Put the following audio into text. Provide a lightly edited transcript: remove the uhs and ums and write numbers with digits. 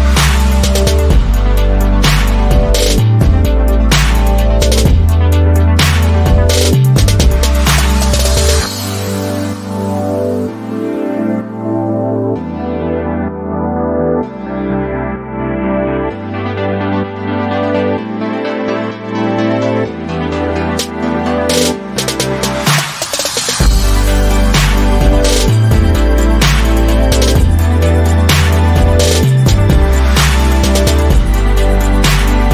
(no speech)